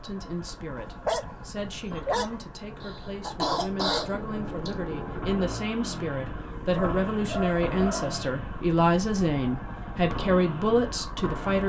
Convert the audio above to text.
in spirit, said she had come to take her place with the women struggling for liberty in the same spirit that her revolutionary ancestor, Eliza Zane, had carried bullets to the fighters